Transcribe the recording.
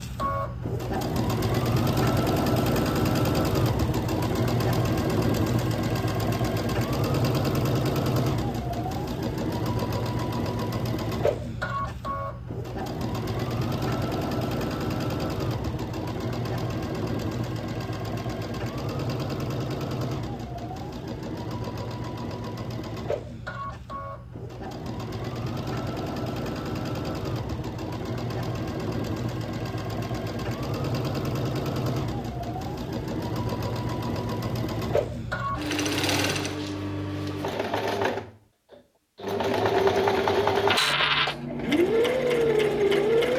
(no speech)